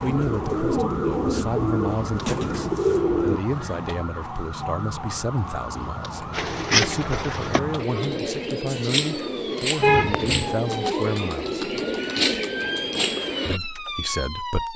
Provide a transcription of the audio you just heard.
We know that the crust of Io is 500 miles in thickness, and the inside diameter of Pluto's star must be 7,000 miles, and its superficial area 165,480,000 square miles. He said, but